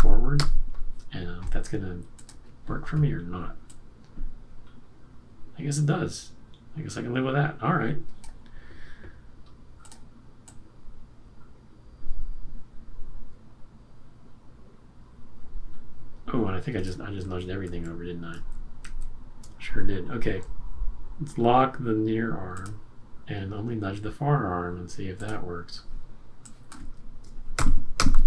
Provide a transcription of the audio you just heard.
forward, and if that's going to work for me or not. I guess it does. I guess I can live with that. All right. Oh, and I think I just nudged everything over, didn't I? Sure did. Okay. Let's lock the near arm and only nudge the far arm and see if that works.